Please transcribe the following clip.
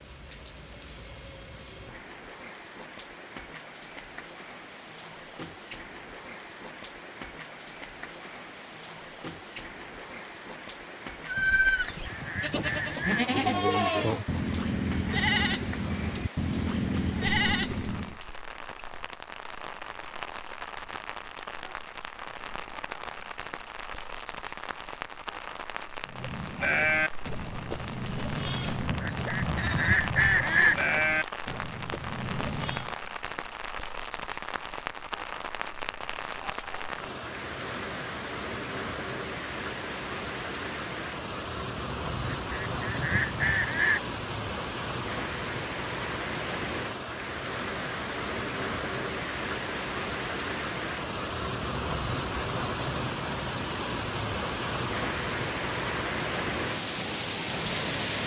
Nahihirapan.